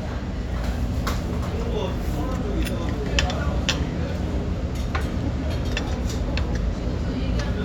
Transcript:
(no speech)